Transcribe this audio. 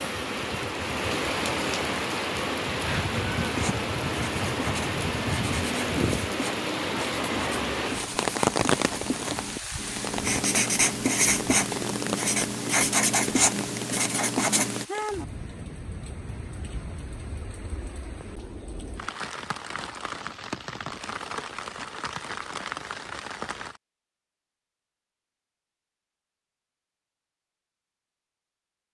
(no speech)